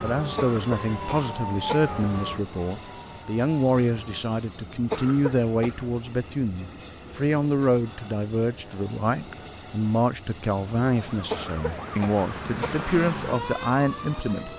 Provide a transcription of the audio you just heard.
But as there was nothing positively certain in this report, the young warriors decided to continue their way towards Bethune, free on the road to diverge to the right and march to Calvin if necessary. Was the disappearance of the iron implement